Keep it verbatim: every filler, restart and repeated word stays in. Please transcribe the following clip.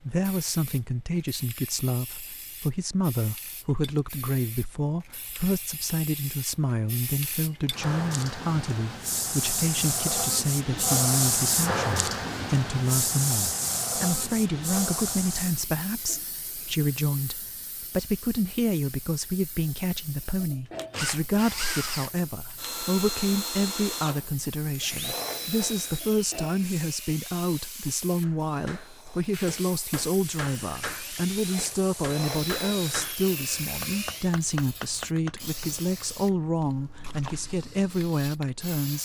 There was something contagious in Kit's love, for his mother, who had looked grave before, first subsided into a smile and then fell to joining in heartily, which occasioned Kit to say that he knew his nature, and to laugh the more. "I'm afraid you've rung a good many times, perhaps," she rejoined, "but we couldn't hear you because we've been catching the pony." His regard for Kit, however, overcame every other consideration. This is the first time he has been out this long while, for he has lost his old driver, and wouldn't stir for anybody else till this morning, dancing up the street with his legs all wrong and his head everywhere by turns,